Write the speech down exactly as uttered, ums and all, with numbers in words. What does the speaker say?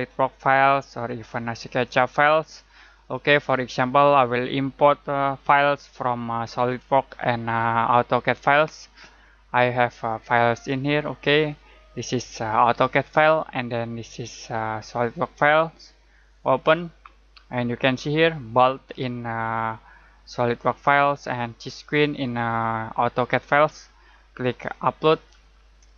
block files or even a SketchUp files. Okay, for example, I will import uh, files from uh, SolidWorks and uh, AutoCAD files. I have uh, files in here. Okay, this is uh, AutoCAD file, and then this is uh, SolidWorks files. Open, and you can see here bolt in uh, SolidWorks files and G-Screen in uh, AutoCAD files. Click upload,